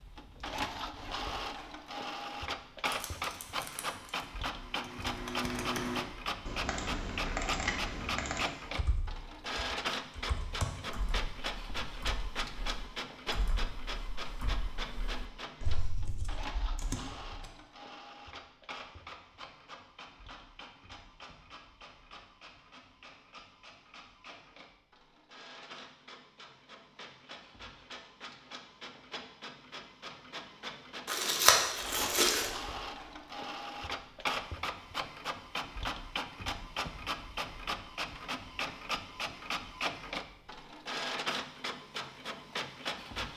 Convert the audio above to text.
(no speech)